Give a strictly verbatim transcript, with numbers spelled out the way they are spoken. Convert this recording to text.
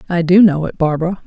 I do know it, Barbara.